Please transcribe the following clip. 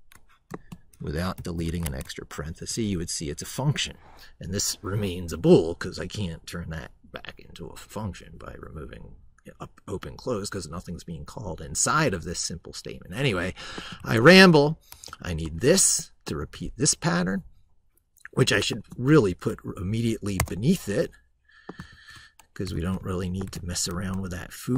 without deleting an extra parenthesis, you would see it's a function. And this remains a bool because I can't turn that back into a function by removing up, open, close, because nothing's being called inside of this simple statement. Anyway, I ramble. I need this to repeat this pattern, which I should really put immediately beneath it because we don't really need to mess around with that foo.